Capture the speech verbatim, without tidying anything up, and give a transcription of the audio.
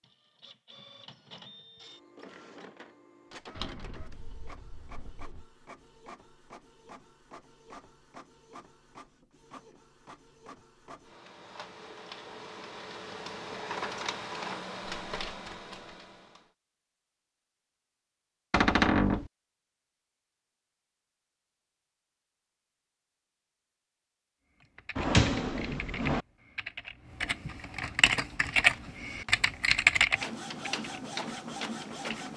(no speech)